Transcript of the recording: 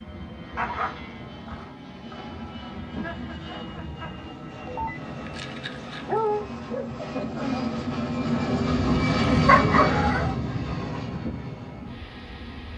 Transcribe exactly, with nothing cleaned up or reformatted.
(no speech)